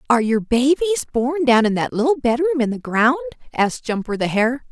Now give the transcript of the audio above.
"Are your babies born down in that little bedroom in the ground?" asked Jumper the Hare.